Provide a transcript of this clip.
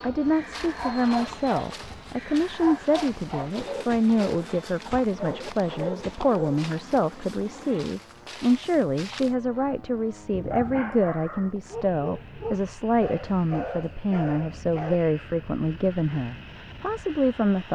I did not speak to her myself. I commissioned Zebby to do it, for I knew it would give her quite as much pleasure as the poor woman herself could receive. And surely she has a right to receive every good I can bestow as a slight atonement for the pain I have so very frequently given her, possibly from the